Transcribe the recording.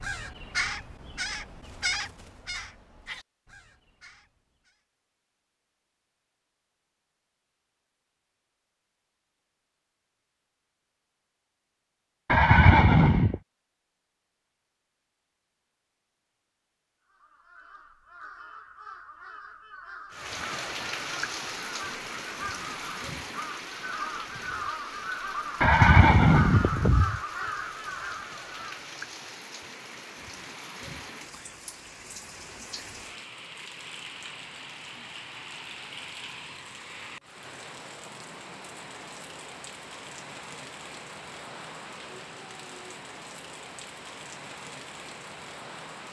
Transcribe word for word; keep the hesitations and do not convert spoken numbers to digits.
(no speech)